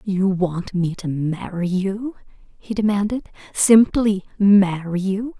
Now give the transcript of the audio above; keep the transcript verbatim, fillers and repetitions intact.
"You want me to marry you?" he demanded. "Simply marry you?